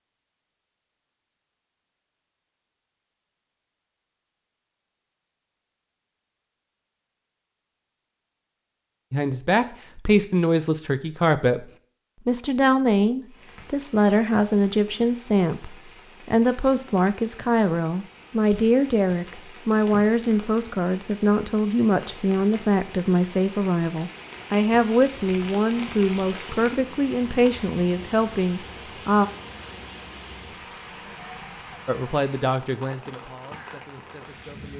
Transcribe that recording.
Behind his back, paced the noiseless Turkey carpet. Mr. Dalmain, this letter has an Egyptian stamp, and the postmark is Cairo. My dear Derek, my wires and postcards have not told you much beyond the fact of my safe arrival. I have with me one who most perfectly and patiently is helping replied the doctor, glancing at Paul, stepping his stethoscope into